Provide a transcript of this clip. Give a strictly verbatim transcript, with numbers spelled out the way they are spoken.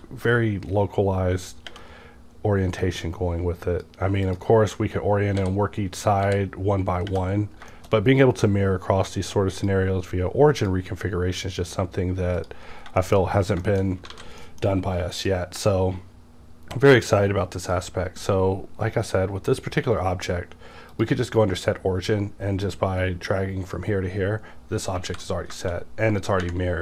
very localized orientation going with it. I mean, of course, we could orient and work each side one by one, but being able to mirror across these sort of scenarios via origin reconfiguration is just something that I feel hasn't been done by us yet. So I'm very excited about this aspect. So like I said, with this particular object, we could just go under set origin, and just by dragging from here to here, this object is already set and it's already mirrored.